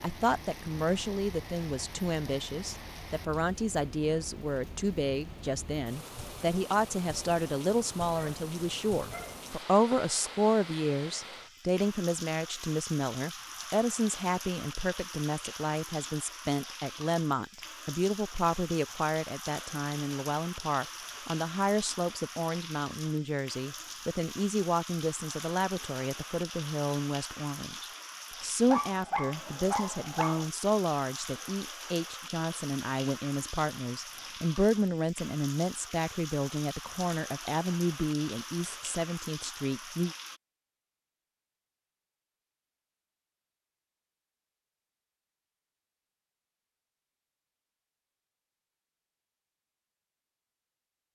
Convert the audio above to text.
I thought that commercially the thing was too ambitious, that Ferrante's ideas were too big just then, that he ought to have started a little smaller until he was sure. For over a score of years, dating from his marriage to Miss Miller, Edison's happy and perfect domestic life has been spent at Glenmont, a beautiful property acquired at that time in Llewellyn Park on the higher slopes of Orange Mountain, New Jersey, within easy walking distance of the laboratory at the foot of the hill in West Orange. Soon after, the business had grown so large that E.H. Johnson and I went in as partners, and Bergman rented an immense factory building at the corner of Avenue B and East 17th Street, New York.